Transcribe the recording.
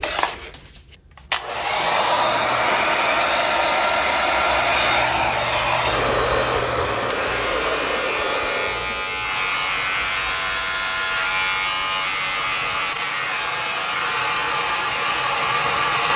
(no speech)